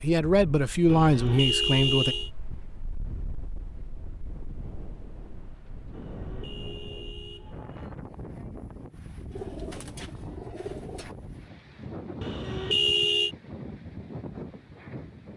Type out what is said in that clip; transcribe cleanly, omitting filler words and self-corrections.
He had read but a few lines when he exclaimed with a